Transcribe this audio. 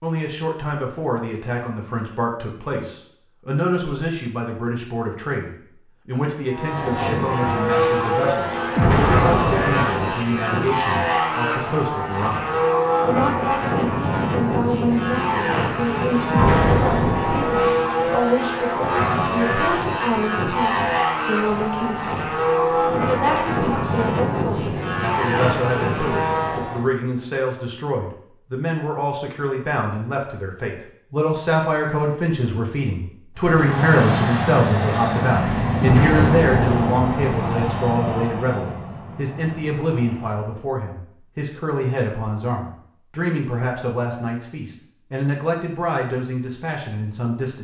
Only a short time before the attack on the French bark took place, a notice was issued by the British Board of Trade, in which the attention of ship owners and masters of vessels was called to the danger of any navigation off the coast of Iran. The black market of thieves involved in blackmail was entirely spread. A wish was granted that the appointed hours passed so no one can escape. But that experience will unfold. After the vessel had been pillaged, the rigging and sails destroyed, the men were all securely bound and left to their fate. Little sapphire-colored finches were feeding, twittering merrily to themselves as they hopped about, and here and there near the long tables lay a sprawled belated reveille, his empty oblivion file before him, his curly head upon his arm, dreaming perhaps of last night's feast, and a neglected bride dozing dispassionate in some distant